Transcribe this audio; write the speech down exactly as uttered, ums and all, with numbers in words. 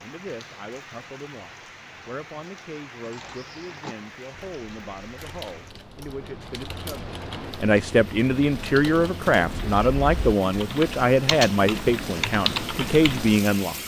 Into this I will tuck a little more, whereupon the cage rose swiftly again to a hole in the bottom of the hull, into which it finished subject, and I stepped into the interior of a craft not unlike the one with which I had had my fateful encounter, the cage being unlocked.